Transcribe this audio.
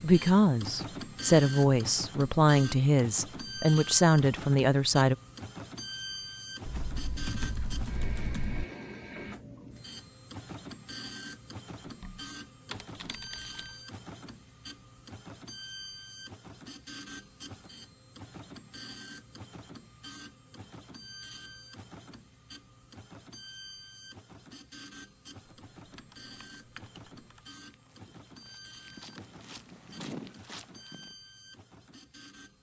"Because," said a voice, replying to his, and which sounded from the other side of